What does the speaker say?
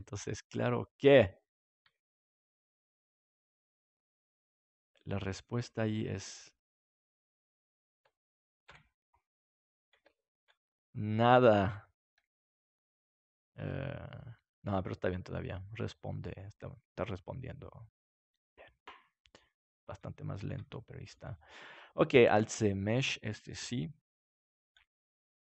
Entonces, claro que la respuesta ahí es nada. No, pero está bien todavía. Responde, está respondiendo. Bien. Bastante más lento, pero ahí está. Ok, Alcemesh, este sí.